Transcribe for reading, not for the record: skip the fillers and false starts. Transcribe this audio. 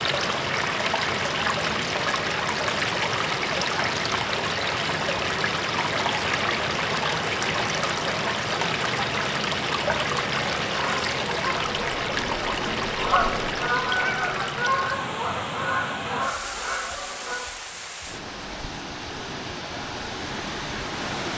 (no speech)